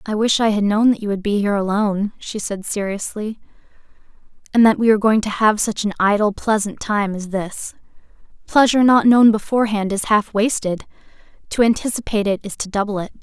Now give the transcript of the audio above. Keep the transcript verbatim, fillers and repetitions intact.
"I wish I had known that you would be here alone," she said seriously, "and that we were going to have such an idle, pleasant time as this. Pleasure not known beforehand is half wasted. To anticipate it is to double it."